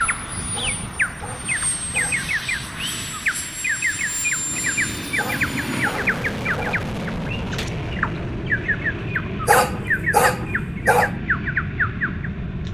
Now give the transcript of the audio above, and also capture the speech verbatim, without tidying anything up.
(no speech)